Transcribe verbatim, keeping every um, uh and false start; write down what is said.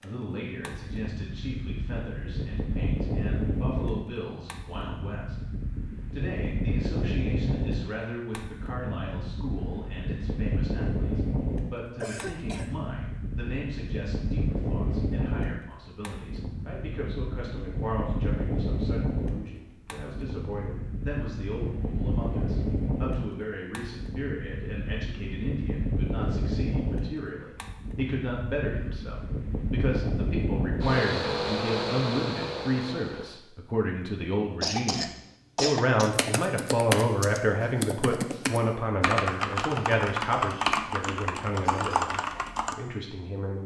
A little later, it suggested chiefly feathers and paint and Buffalo Bill's Wild West. Today, the association is rather with the Carlisle School and its famous athletes, but to the thinking mind, the name suggests deeper thoughts and higher possibilities. I had become so accustomed to Quarles jumping to some sudden conclusion that I was disappointed. That was the old rule among us. Up to a very recent period, an educated Indian could not succeed materially. He could not better himself, because the people required him to give unlimited free service, according to the old regime. They were round, and might have fallen over after having to put one upon another, as one gathers coppers together when counting a number of them. Interesting human.